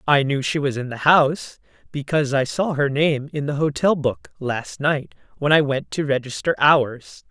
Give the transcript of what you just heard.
I knew she was in the house because I saw her name in the hotel book last night when I went to register hours.